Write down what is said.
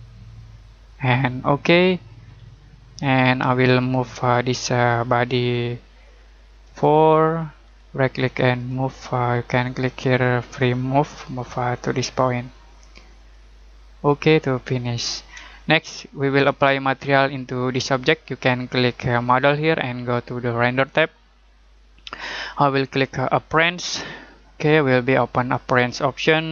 and okay, and I will move this body 4, right click and move. You can click here free move to this point. Okay, to finish. Next, we will apply material into this object. You can click model here and go to the render tab. I will click appearance. Okay, will be open appearance option.